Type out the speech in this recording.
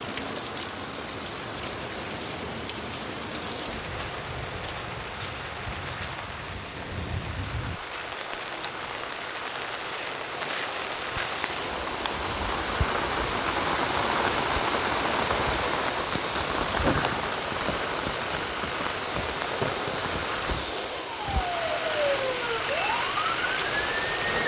(no speech)